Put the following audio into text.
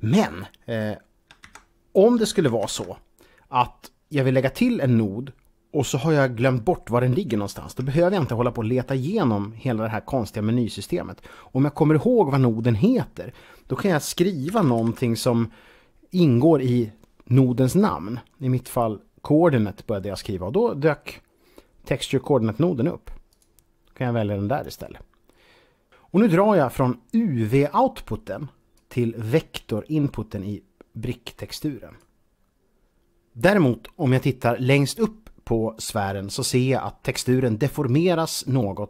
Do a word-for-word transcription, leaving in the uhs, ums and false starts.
Men eh, om det skulle vara så att jag vill lägga till en nod och så har jag glömt bort var den ligger någonstans, då behöver jag inte hålla på och leta igenom hela det här konstiga menysystemet. Om jag kommer ihåg vad noden heter, då kan jag skriva någonting som ingår i nodens namn. I mitt fall coordinate började jag skriva och då dök texture coordinate-noden upp. Då kan jag välja den där istället. Och nu drar jag från U V-outputen till vektor-inputen i bricktexturen. Däremot om jag tittar längst upp på sfären så ser jag att texturen deformeras något